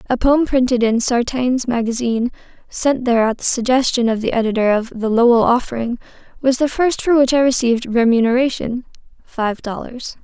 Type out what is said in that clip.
A poem printed in Sartain's magazine, sent there at the suggestion of the editor of The Lowell Offering, was the first for which I received remuneration, $5.